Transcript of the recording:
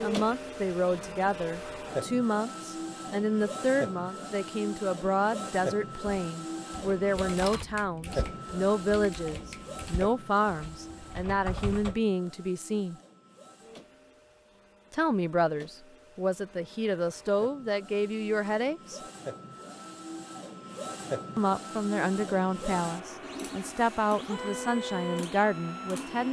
A month they rode together, 2 months, and in the 3rd month they came to a broad desert plain where there were no towns, no villages, no farms, and not a human being to be seen. Tell me, brothers, was it the heat of the stove that gave you your headaches? Come up from their underground palace and step out into the sunshine in the garden with Ted